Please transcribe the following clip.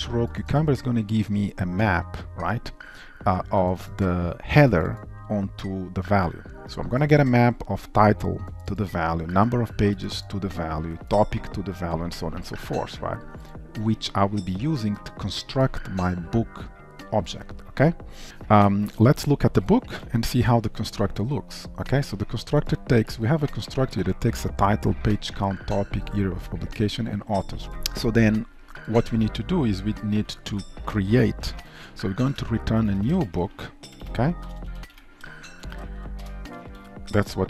Raw Cucumber is going to give me a map, right, of the header onto the value. So I'm going to get a map of title to the value, number of pages to the value, topic to the value, and so on and so forth, right, which I will be using to construct my book object. Okay, let's look at the book and see how the constructor looks. Okay, so the constructor we have a constructor that takes a title, page count, topic, year of publication, and authors. So then what we need to do is we need to create, so we're going to return a new book. Okay, that's what